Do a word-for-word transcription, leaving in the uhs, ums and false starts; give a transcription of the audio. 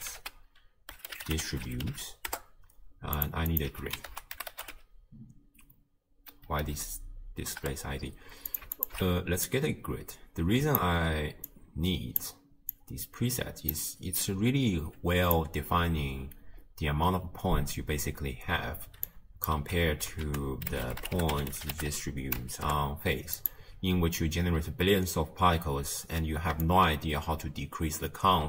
distribute, and I need a grid. Why this displays I D? Uh, let's get a grid. The reason I need this preset is it's really well defining the amount of points you basically have compared to the points you distribute on phase, in which you generate billions of particles and you have no idea how to decrease the count